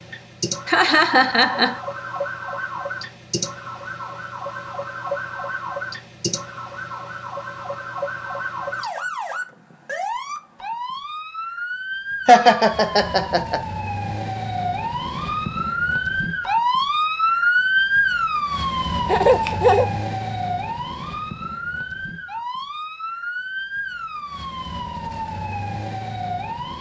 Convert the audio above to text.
(no speech)